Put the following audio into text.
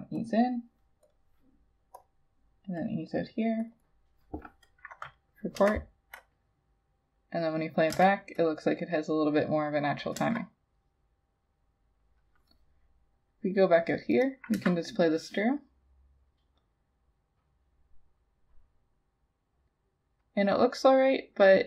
ease in, and then ease out here for court. And then when you play it back, it looks like it has a little bit more of a natural timing. If we go back out here, we can just play this through. And it looks alright, but